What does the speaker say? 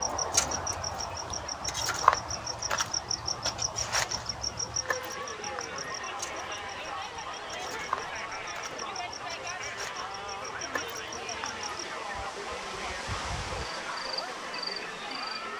(no speech)